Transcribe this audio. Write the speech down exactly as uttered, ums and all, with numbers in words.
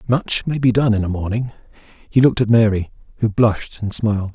Much may be done in a morning. He looked at Mary, who blushed and smiled.